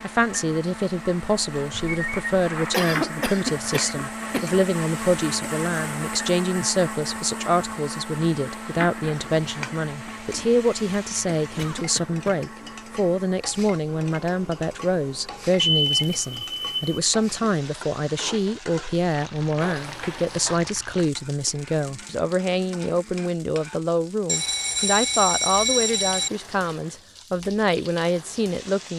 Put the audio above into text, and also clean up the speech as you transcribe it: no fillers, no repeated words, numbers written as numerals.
I fancy that if it had been possible, she would have preferred a return to the primitive system of living on the produce of the land and exchanging the surplus for such articles as were needed, without the intervention of money. But here what he had to say came to a sudden break, for the next morning when Madame Babette rose, Virginie was missing, and it was some time before either she or Pierre or Morin could get the slightest clue to the missing girl. It was overhanging the open window of the low room, and I thought all the way to Doctors' Commons of the night when I had seen it looking